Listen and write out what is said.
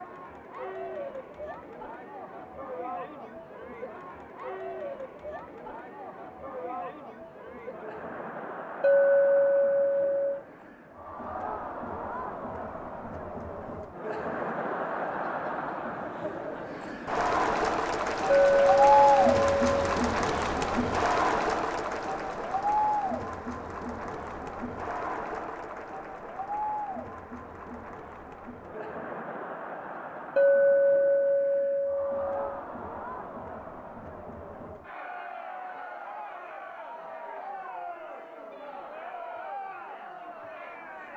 (no speech)